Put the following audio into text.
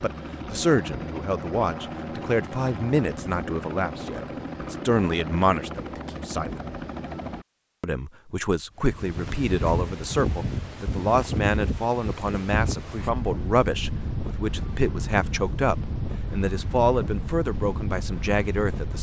but the surgeon who held the watch declared 5 minutes not to have elapsed yet, and sternly admonished them to keep silent. Which was quickly repeated all over the circle, that the lost man had fallen upon a mass of crumbled rubbish with which the pit was half choked up, and that his fall had been further broken by some jagged earth at the